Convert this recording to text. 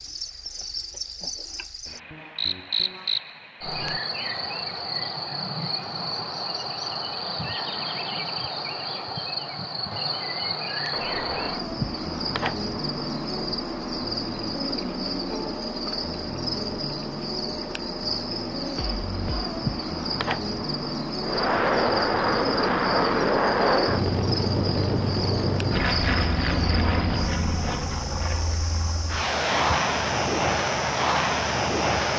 (no speech)